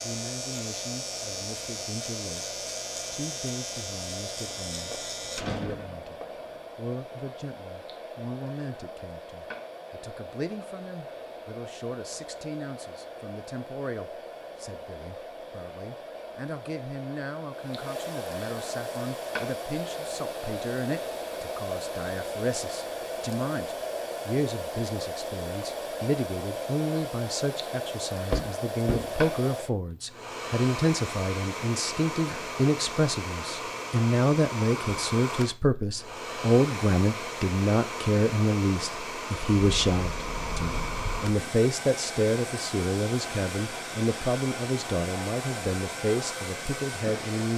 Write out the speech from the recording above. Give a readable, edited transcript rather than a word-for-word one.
The imagination of Mr. Gunter Lake, 2 days behind Mr. Burnett in the Atlantic, or of a gentler, more romantic character. I took a bleeding from him, little short of 16 ounces from the temporal, said Billy, proudly, and I'll give him now a concoction of meadow saffron with a pinch of saltpeter in it to cause diaphoresis. Do you mind? Years of business experience, mitigated only by such exercise as the game of poker affords, had intensified an instinctive inexpressiveness, and now that Lake had served his purpose, old Granite did not care in the least if he was shoved. And the face that stared at the ceiling of his cabin and the problem of his daughter might have been the face of a pickled head in